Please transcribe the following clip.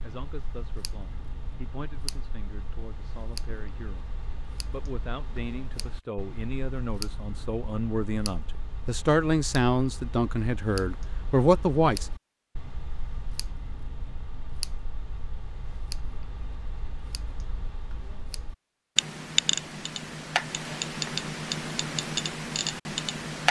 As Uncas thus replied, he pointed with his finger toward the solitary Huron, but without deigning to bestow any other notice on so unworthy an object. The startling sounds that Duncan had heard were what the whites